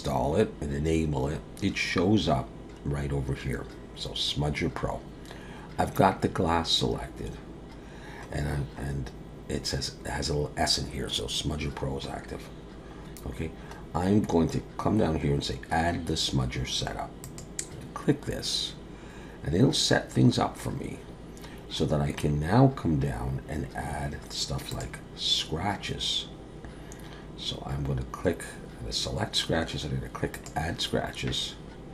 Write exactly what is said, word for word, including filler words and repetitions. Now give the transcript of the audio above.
install it and enable it, it shows up right over here. So Smudger Pro. I've got the glass selected, and I'm, and it says it has a little S in here, so Smudger Pro is active. Okay, I'm going to come down here and say add the smudger setup. Click this, and it'll set things up for me so that I can now come down and add stuff like scratches. So I'm going to click the select scratches, I'm going to click add scratches,